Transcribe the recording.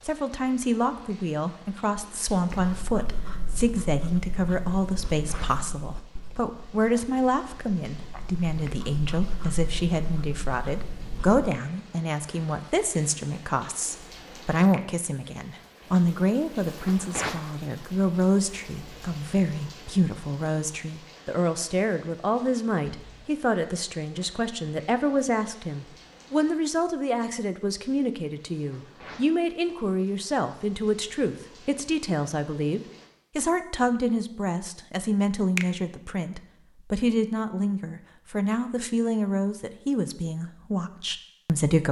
Several times he locked the wheel and crossed the swamp on foot, zigzagging to cover all the space possible. "But where does my laugh come in?" demanded the angel, as if she had been defrauded. "Go down and ask him what this instrument costs." But I won't kiss him again. On the grave of the prince's father grew a rose tree, a very beautiful rose tree. The Earl stared with all his might. He thought it the strangest question that ever was asked him. "When the result of the accident was communicated to you, you made inquiry yourself into its truth, its details, I believe?" His heart tugged in his breast as he mentally measured the print, but he did not linger, for now the feeling arose that he was being watched. Zaduka